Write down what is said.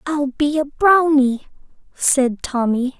"I'll be a brownie," said Tommy.